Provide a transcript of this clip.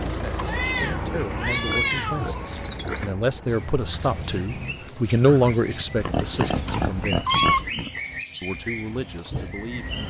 status of state of terror among the working classes, and unless they are put a stop to, we can no longer expect assistance from them. We're too religious to believe in